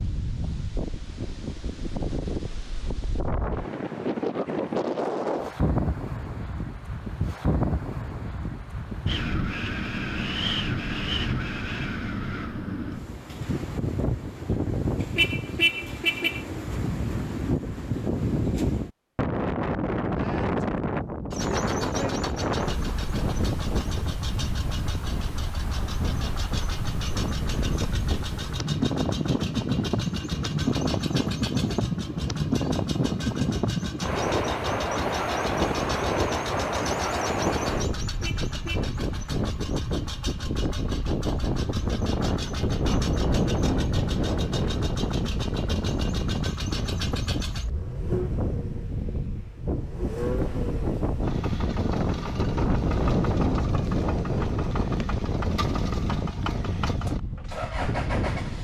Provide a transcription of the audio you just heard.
(no speech)